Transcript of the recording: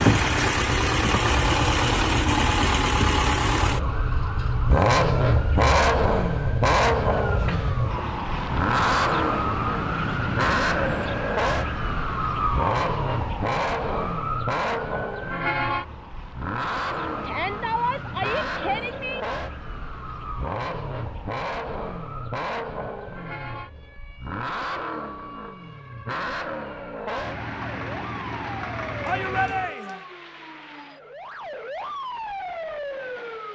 Are you ready?